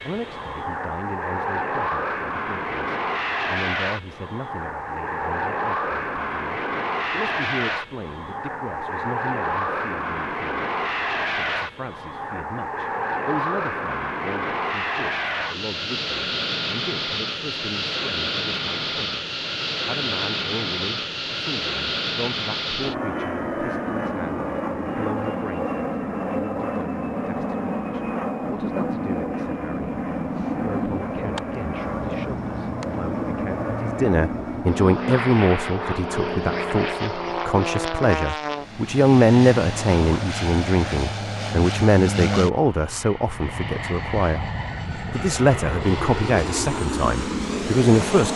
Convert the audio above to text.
Unexpectedly he dined in Onslow's brother, Lady Hawkins, and when there he said nothing about Lady Onslow's birthday. It must be here explained that Dick Ross was not a man who feared many things, but that Sir Francis feared much. There was another friend, Lord Hugh Fawkes, the Lord Woodbury, and Dick had at first been restrained by this man's presence. Had a man or a woman, single, gone to that poor creature with a pistol in his hand, and blown her brains out, and not have done her vexed him much. What has that to do with it, said Harry. Whereupon the Count again shrugged his shoulders, while the Count at his dinner, enjoying every morsel that he took with that thoughtful, conscious pleasure which young men never attain in eating and drinking, and which men as they grow older so often forget to acquire. But this letter had been copied out a second time, because in the first